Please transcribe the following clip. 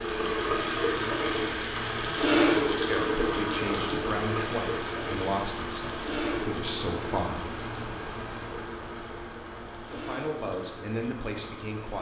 Carol quickly changed to brownish white and lost itself. It was so fun. A final buzz, and then the place became quiet.